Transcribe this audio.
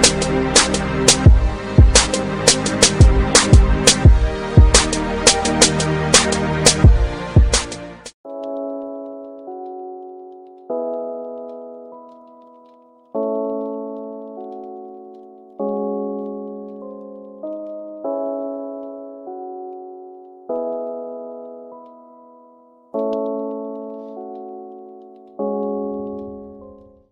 (no speech)